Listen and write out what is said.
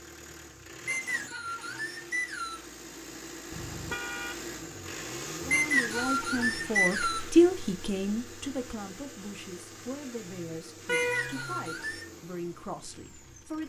Along the right-hand fork till he came to the clump of bushes where the bears used to hide very crossly, for it